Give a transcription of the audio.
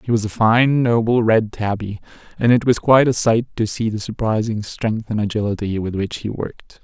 He was a fine, noble red tabby, and it was quite a sight to see the surprising strength and agility with which he worked.